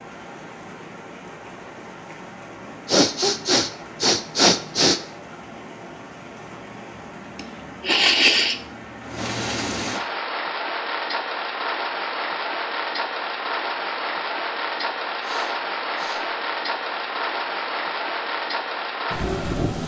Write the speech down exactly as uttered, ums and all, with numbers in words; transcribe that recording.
(no speech)